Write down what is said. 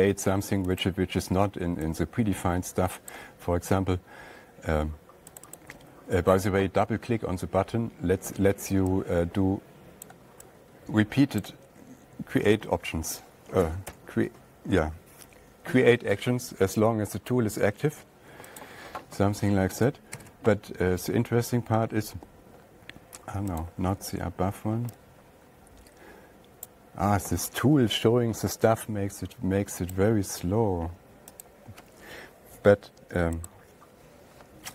create something which is not in the predefined stuff. For example, by the way, double click on the button lets you do repeated create options. Create actions as long as the tool is active. Something like that. But the interesting part is, no, not the above one. This tool showing the stuff makes it very slow. But